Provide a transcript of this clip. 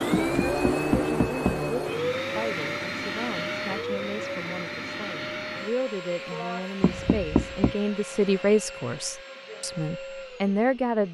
Fighting, Saddam, snatching a mace from one of the slaves, wielded it in the enemy's face and gained the city racecourse. And there gathered